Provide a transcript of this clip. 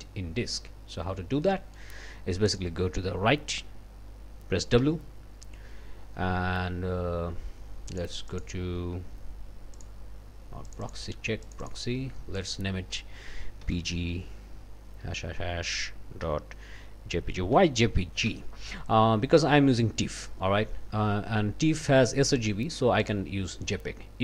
in disk. So how to do that is basically go to the right, press W, and let's go to our proxy, check proxy. Let's name it pg ## .jpg. Why jpg? Because I'm using TIFF, alright, and TIFF has sRGB, so I can use JPEG.